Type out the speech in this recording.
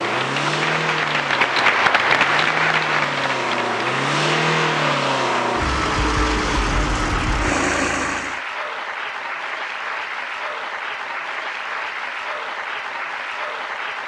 (no speech)